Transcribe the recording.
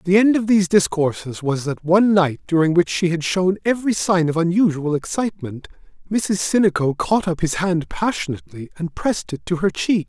The end of these discourses was that one night during which she had shown every sign of unusual excitement, Mrs. Sinico caught up his hand passionately and pressed it to her cheek.